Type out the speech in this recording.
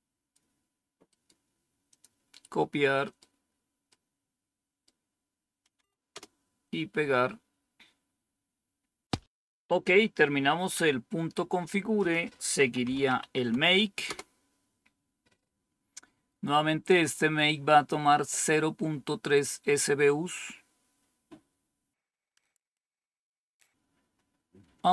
copiar y pegar. Ok, terminamos el punto configure, seguiría el make. Nuevamente este make va a tomar 0.3 SBUs.